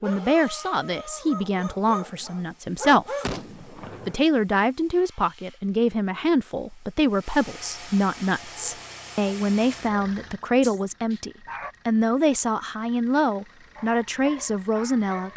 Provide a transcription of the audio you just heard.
When the bear saw this he began to long for some nuts himself. The tailor dived into his pocket and gave him a handful, but they were pebbles, not nuts. When they found that the cradle was empty, and though they sought high and low, not a trace of Rosanella